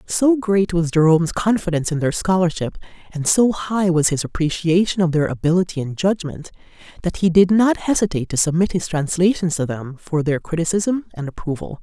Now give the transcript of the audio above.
So great was Jerome's confidence in their scholarship, and so high was his appreciation of their ability and judgment, that he did not hesitate to submit his translations to them for their criticism and approval.